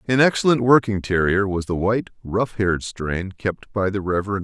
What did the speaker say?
An excellent working terrier was the white, rough-haired strain kept by the Rev.